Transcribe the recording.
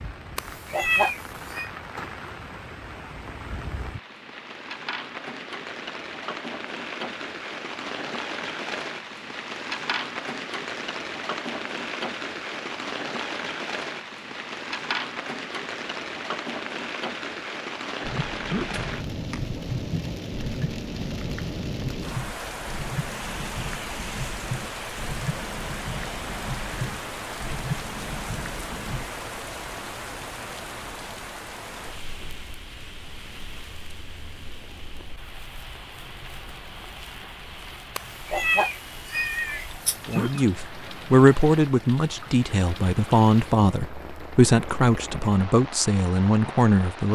Youth were reported with much detail by the fond father, who sat crouched upon a boat sail in one corner of the